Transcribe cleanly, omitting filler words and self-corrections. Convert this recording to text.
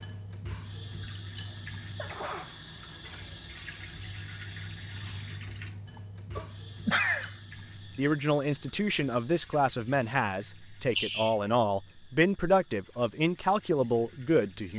The original institution of this class of men has, take it all in all, been productive of incalculable good to humanity.